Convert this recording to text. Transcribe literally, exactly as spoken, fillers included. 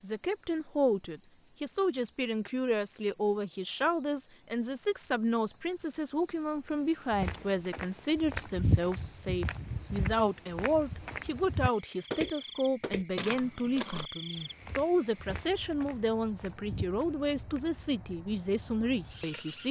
The captain halted. He saw Jaz peering curiously over his shoulders and the six snub-nosed princesses looking on from behind, where they considered themselves safe. Without a word, he got out his stethoscope and began to listen to me. So the procession moved along the pretty roadways to the city, which they soon reached.